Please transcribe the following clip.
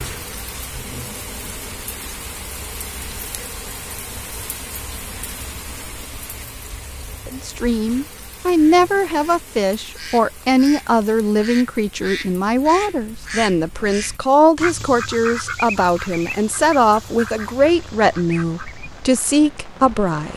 Stream, I never have a fish or any other living creature in my waters. Then the prince called his courtiers about him and set off with a great retinue to seek a bride.